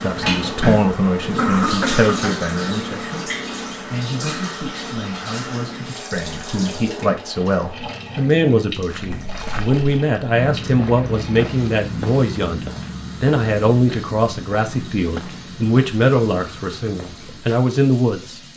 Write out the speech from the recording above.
He was torn with emotions when he terribly abandoned Winchester, and he wanted to explain how it was to his friend, whom he liked so well. A man was approaching, and when we met, I asked him what was making that noise yonder. Then I had only to cross a grassy field, in which meadowlarks were singing, and I was in the woods.